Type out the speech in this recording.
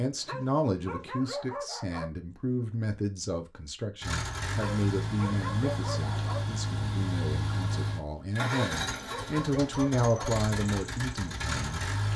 Advanced knowledge of acoustic and improved methods of construction have made of the magnificent instrument we know in concert hall and home, and to which we now apply the more intimate